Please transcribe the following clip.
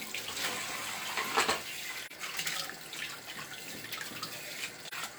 (no speech)